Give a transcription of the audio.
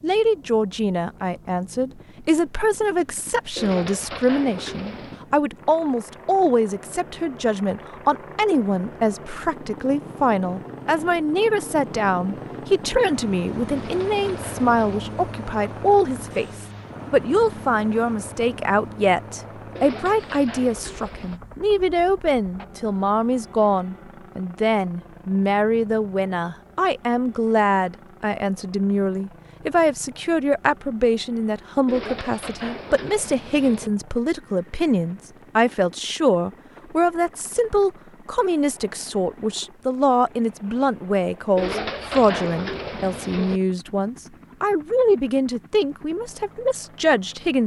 "Lady Georgina," I answered, "is a person of exceptional discrimination. I would almost always accept her judgment on anyone as practically final." As my neighbor sat down, he turned to me with an inane smile which occupied all his face. "But you'll find your mistake out yet." A bright idea struck him. "Leave it open till Mommy's gone, and then marry the winner." "I am glad," I answered demurely, "if I have secured your approbation in that humble capacity. But Mr. Higginson's political opinions, I felt sure, were of that simple, communistic sort which the law in its blunt way calls fraudulent," Elsie mused once. "I really begin to think we must have misjudged Higginson."